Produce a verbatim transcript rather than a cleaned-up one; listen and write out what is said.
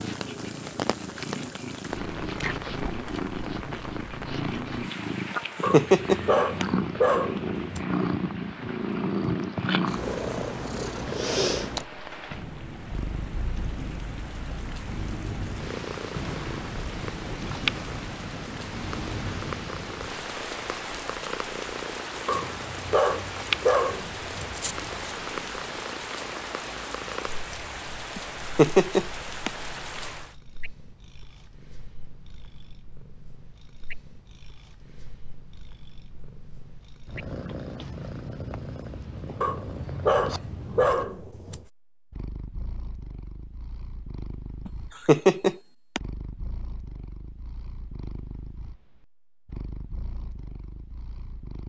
(no speech)